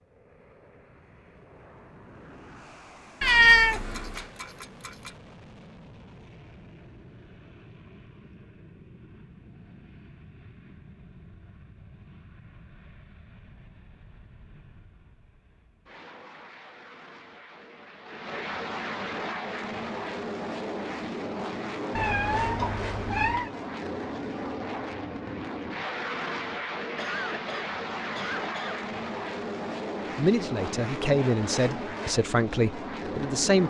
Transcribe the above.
Minutes later he came in and said frankly, but at the same